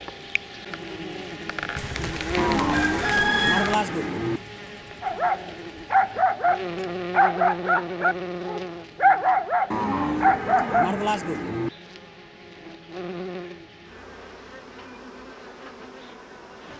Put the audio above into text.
Marvelasku. Marvelasku.